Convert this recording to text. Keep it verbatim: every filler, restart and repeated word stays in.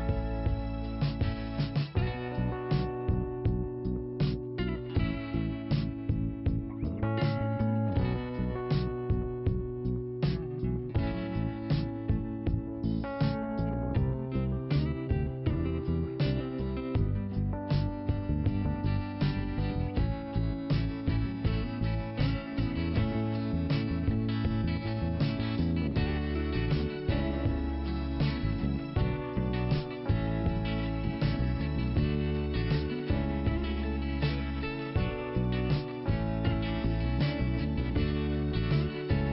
(no speech)